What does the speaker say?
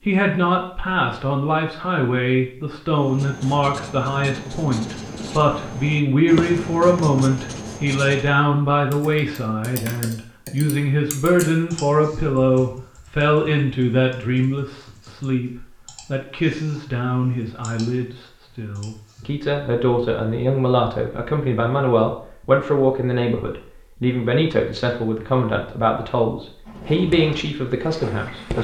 He had not passed on life's highway the stone that marks the highest point, but being weary for a moment, he lay down by the wayside and, using his burden for a pillow, fell into that dreamless sleep that kisses down his eyelids still. Quita, her daughter, and the young mulatto, accompanied by Manuel, went for a walk in the neighborhood, leaving Benito to settle with the commandant about the tolls, he being chief of the custom house.